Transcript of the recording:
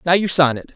Now you sign it.